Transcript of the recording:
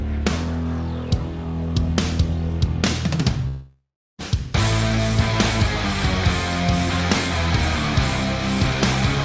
(no speech)